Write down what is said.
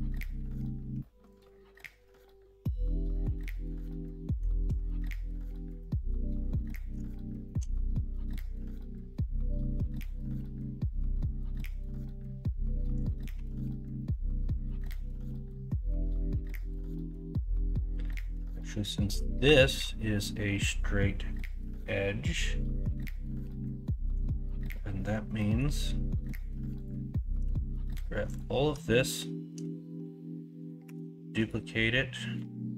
Since this is a straight edge, and that means grab all of this, duplicate it,